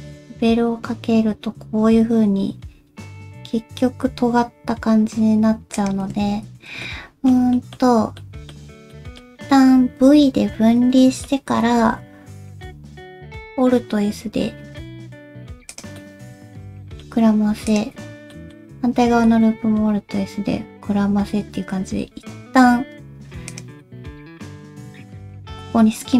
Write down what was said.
ベルをかけるとこういう風に結局尖った感じになっちゃうので、一旦 V で分離してから、Alt S で膨らませ、反対側のループもAlt Sで膨らませっていう感じで、一旦ここに隙